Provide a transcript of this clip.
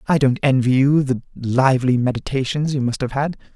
I don't envy you the lively meditations you must have had.